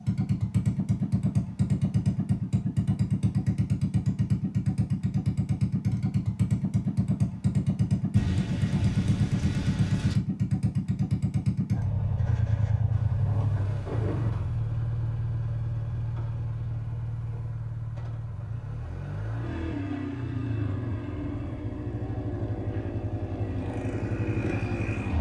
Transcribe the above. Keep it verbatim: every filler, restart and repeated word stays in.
(no speech)